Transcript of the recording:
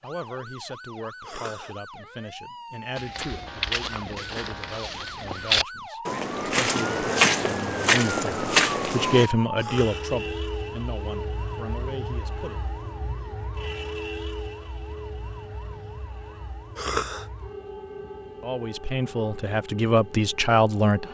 However, he set to work to polish it up and finish it, and added to it a great number of later developments and embellishments, especially the portrait of the lunar crater, which gave him a deal of trouble, and no wonder, for in the way he has put it, always painful to have to give up these child-learnt